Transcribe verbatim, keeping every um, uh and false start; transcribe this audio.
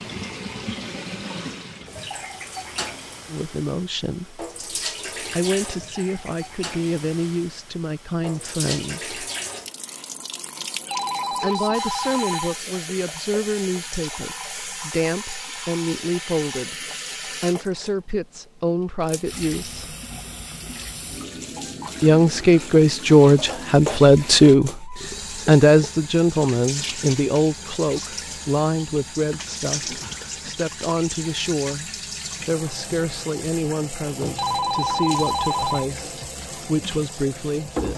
with emotion. I went to see if I could be of any use to my kind friend. And by the sermon book was the Observer newspaper, damp and neatly folded, and for Sir Pitt's own private use. Young Scapegrace George had fled too, and as the gentleman in the old cloak, lined with red stuff, stepped onto the shore, there was scarcely anyone present to see what took place, which was briefly this.